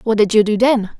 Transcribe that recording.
What did you do then?